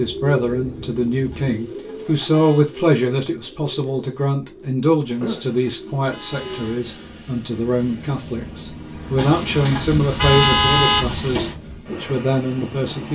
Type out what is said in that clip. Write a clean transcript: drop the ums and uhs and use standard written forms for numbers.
his brethren to the new king, who saw with pleasure that it was possible to grant indulgence to these quiet sectaries and to the Roman Catholics, without showing similar favour to other classes which were then under persecution.